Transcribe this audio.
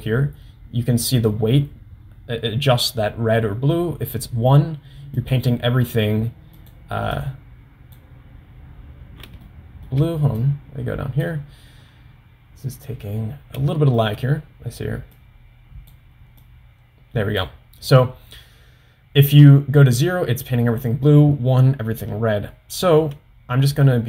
here, you can see the weight, adjust that red or blue. If it's 1, you're painting everything blue. Hold on, let me go down here. This is taking a little bit of lag here. I see here. There we go. So if you go to 0, it's painting everything blue, 1, everything red. So I'm just going to